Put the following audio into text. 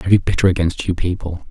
every bitter against you people.